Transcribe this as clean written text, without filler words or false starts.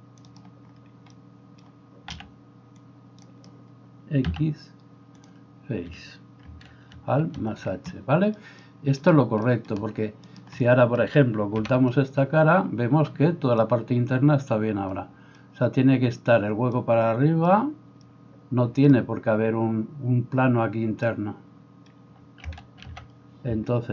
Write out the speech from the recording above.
Xface al más H, ¿vale? Esto es lo correcto, porque si ahora, por ejemplo, ocultamos esta cara, vemos que toda la parte interna está bien ahora. O sea, tiene que estar el hueco para arriba, no tiene por qué haber un plano aquí interno. Entonces,